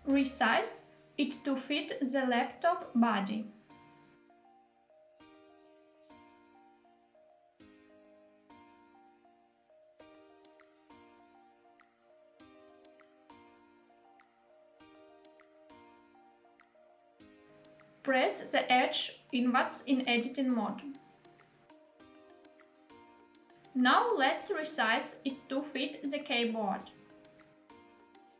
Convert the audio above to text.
Resize it to fit the laptop body. Press the edge inwards in editing mode. Now let's resize it to fit the keyboard.